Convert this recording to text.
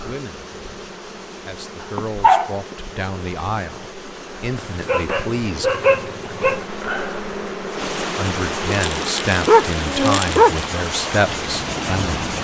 women. As the girls walked down the aisle, infinitely pleased. 100 men stamped in time with their steps, running.